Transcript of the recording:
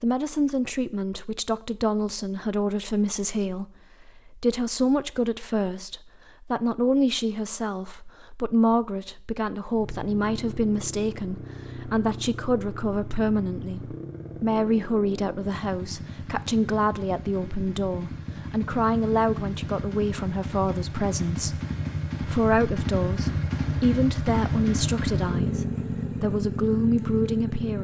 The medicines and treatment which Dr. Donaldson had ordered for Mrs. Hale did her so much good at first that not only she herself but Margaret began to hope that he might have been mistaken and that she could recover permanently. Mary hurried out of the house, catching gladly at the open door, and crying aloud when she got away from her father's presence. For out of doors, even to their uninstructed eyes, there was a gloomy, brooding appearance